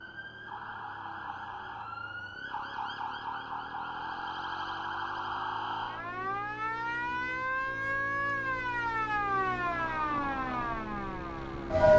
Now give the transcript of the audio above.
(no speech)